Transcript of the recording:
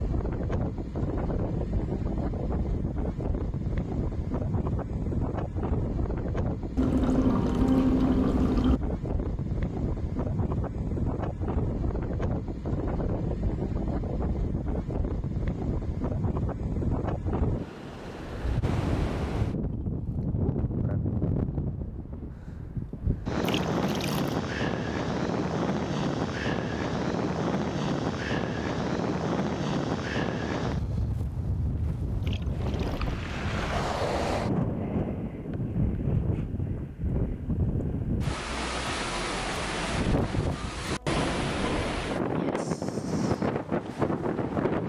(no speech)